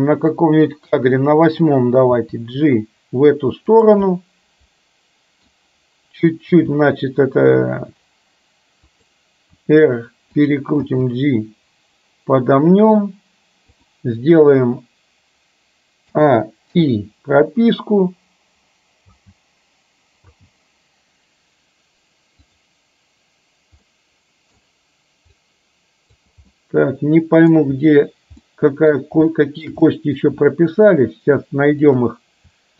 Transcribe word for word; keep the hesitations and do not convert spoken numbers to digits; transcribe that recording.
на каком-нибудь кадре, на восьмом давайте G в эту сторону. Чуть-чуть, значит, это R перекрутим, G подомнем. Сделаем А и прописку. Так, не пойму, где, какая, какие кости еще прописались. Сейчас найдем их